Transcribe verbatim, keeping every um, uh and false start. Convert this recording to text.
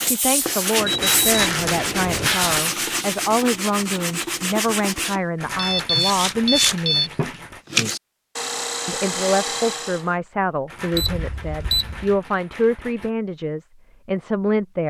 She thanks the Lord for sparing her that giant sorrow, as all his wrongdoings never ranked higher in the eye of the law than misdemeanors. Into the left holster of my saddle, the lieutenant said. You will find two or three bandages and some lint there.